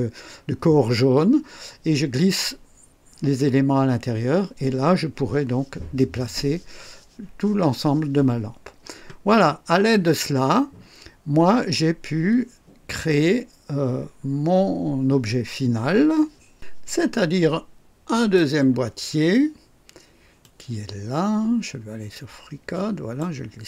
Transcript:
de corps jaune et je glisse les éléments à l'intérieur et là je pourrais donc déplacer tout l'ensemble de ma lampe. Voilà, à l'aide de cela, moi j'ai pu créer mon objet final, c'est-à-dire un deuxième boîtier qui est là. Je vais aller sur FreeCAD, voilà, je glisse